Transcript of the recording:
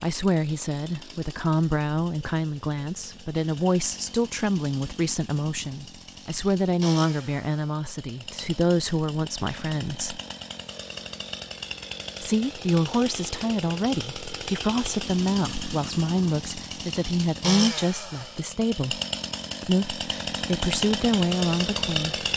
"I swear," he said, with a calm brow and kindly glance, but in a voice still trembling with recent emotion, "I swear that I no longer bear animosity to those who were once my friends. See, your horse is tired already. He froths at the mouth, whilst mine looks as if he had only just left the stable." They pursued their way along the quay,